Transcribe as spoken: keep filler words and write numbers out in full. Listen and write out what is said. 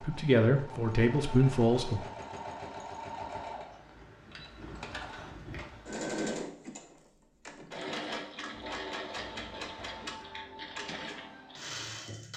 Put together four tablespoonfuls of